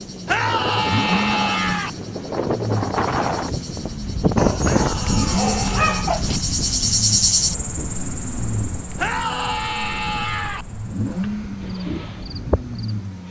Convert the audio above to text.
(no speech)